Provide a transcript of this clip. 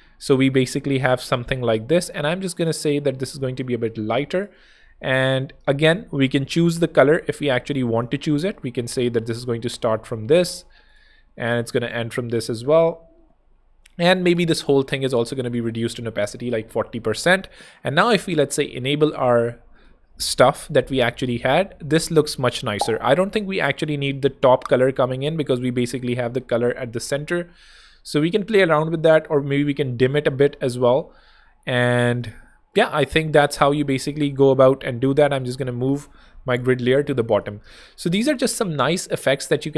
So we basically have something like this, and I'm just going to say that this is going to be a bit lighter. And again, we can choose the color if we actually want to choose it. We can say that this is going to start from this and it's going to end from this as well. And maybe this whole thing is also going to be reduced in opacity like 40%. And now if we, let's say, enable our stuff that we actually had, this looks much nicer. I don't think we actually need the top color coming in because we basically have the color at the center. So we can play around with that, or maybe we can dim it a bit as well. And yeah, I think that's how you basically go about and do that. I'm just going to move my grid layer to the bottom. So these are just some nice effects that you can